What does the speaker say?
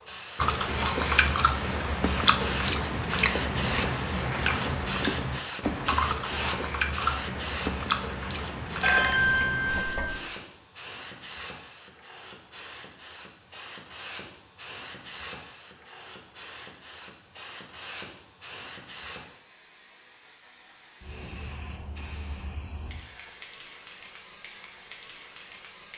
(no speech)